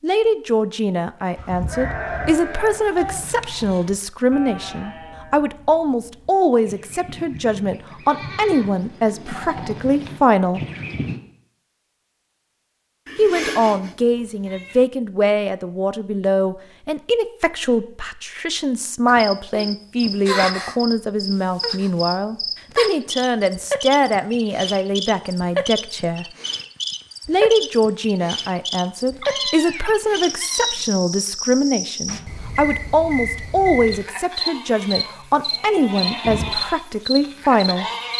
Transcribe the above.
"Lady Georgina," I answered, "is a person of exceptional discrimination. I would almost always accept her judgment on anyone as practically final." He went on, gazing in a vacant way at the water below, an ineffectual patrician smile playing feebly round the corners of his mouth meanwhile. Then he turned and stared at me as I lay back in my deck chair. "Lady Georgina," I answered, "is a person of exceptional discrimination. I would almost always accept her judgment on anyone as practically final."